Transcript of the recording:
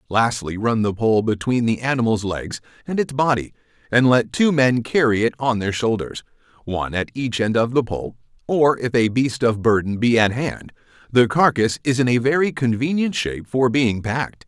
Lastly, run the pole between the animal's legs and its body, and let 2 men carry it on their shoulders, 1 at each end of the pole, or if a beast of burden be at hand, the carcass is in a very convenient shape for being packed.